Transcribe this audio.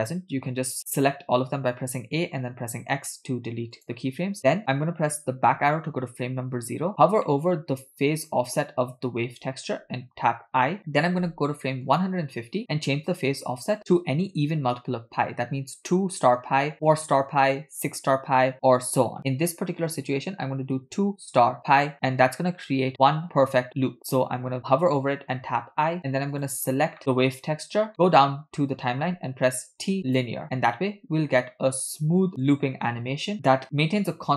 present, you can just select all of them by pressing A and then pressing X to delete the keyframes. Then I'm going to press the back arrow to go to frame number 0, hover over the phase offset of the wave texture and tap I. Then I'm going to go to frame 150 and change the phase offset to any even multiple of pi. That means 2 star pi, 4 star pi, 6 star pi, or so on. In this particular situation, I'm going to do 2 star pi, and that's going to create one perfect loop. So I'm going to hover over it and tap I, and then I'm going to select the wave texture, go down to the timeline and press T linear, and that way we'll get a smooth looping animation that maintains a constant